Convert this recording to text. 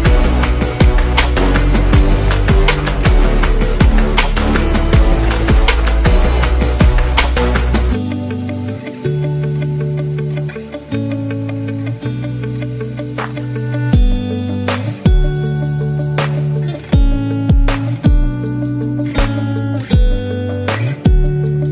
(no speech)